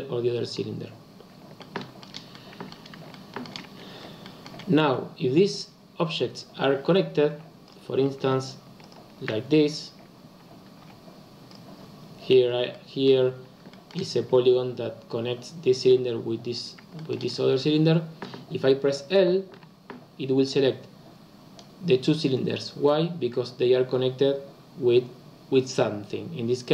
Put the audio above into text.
or the other cylinder. Now, if these objects are connected, for instance, like this, here is a polygon that connects this cylinder with this other cylinder. If I press L, it will select the two cylinders. Why? Because they are connected with something. In this case,